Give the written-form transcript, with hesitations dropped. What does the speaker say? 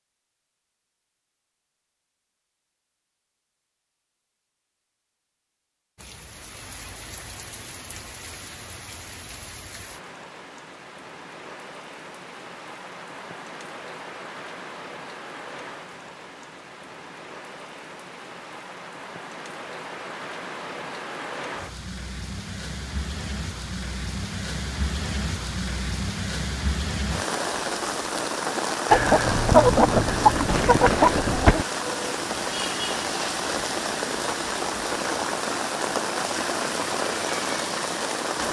(no speech)